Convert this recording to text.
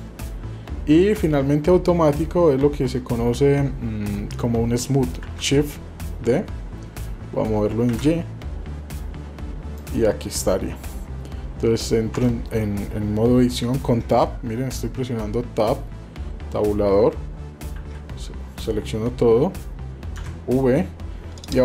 Y finalmente automático es lo que se conoce como un smooth. Shift D, voy a moverlo en Y y aquí estaría. Entonces entro en modo edición con Tab. Miren, estoy presionando Tab, tabulador, selecciono todo, V